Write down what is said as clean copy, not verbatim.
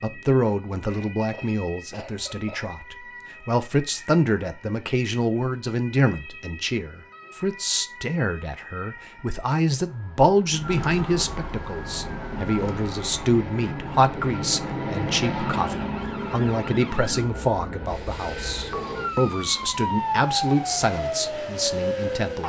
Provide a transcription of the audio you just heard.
Up the road went the little black mules at their steady trot, while Fritz thundered at them occasional words of endearment and cheer. Fritz stared at her with eyes that bulged behind his spectacles. Heavy odors of stewed meat, hot grease, and cheap coffee hung like a depressing fog about the house. Rovers stood in absolute silence, listening intently.